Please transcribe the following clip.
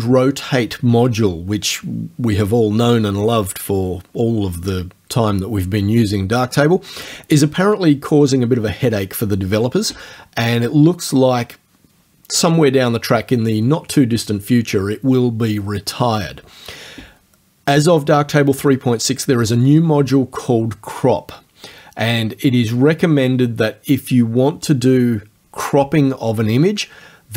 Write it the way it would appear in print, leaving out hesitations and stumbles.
rotate module, which we have all known and loved for all of the time that we've been using Darktable, is apparently causing a bit of a headache for the developers, and it looks like somewhere down the track in the not too distant future it will be retired. As of Darktable 3.6, there is a new module called Crop, and it is recommended that if you want to do cropping of an image,